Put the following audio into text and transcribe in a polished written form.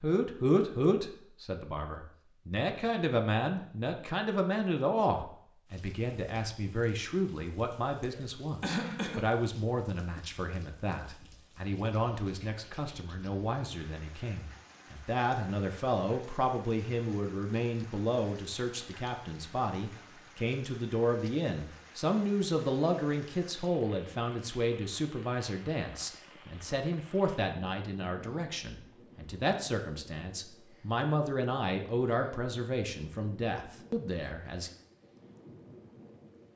"Hoot, hoot, hoot!" said the barber. "Nae kind of a man nae kind of a man at all," and began to ask me very shrewdly what my business was; but I was more than a match for him at that, and he went on to his next customer no wiser than he came. At that another fellow, probably him who had remained below to search the captain's body, came to the door of the inn. Some news of the lugger in Kidd's Hole had found its way to Supervisor Dance, and set him forth that night in our direction; and to that circumstance my mother and I owed our preservation from death. There, as